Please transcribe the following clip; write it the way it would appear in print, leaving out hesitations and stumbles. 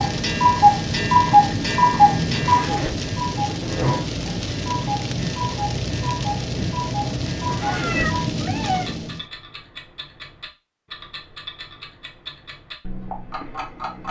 (no speech)